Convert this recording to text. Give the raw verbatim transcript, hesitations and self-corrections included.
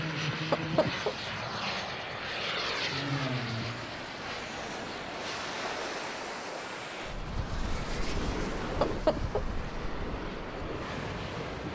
(no speech)